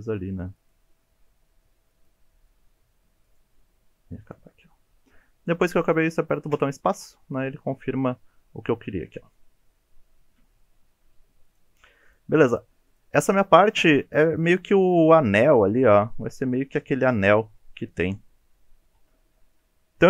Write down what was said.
ali, né? E acabar aqui, ó. Depois que eu acabei isso, eu aperto o botão espaço, né? Ele confirma o que eu queria aqui, ó. Beleza. Essa minha parte é meio que o anel ali, ó. Vai ser meio que aquele anel que tem. Então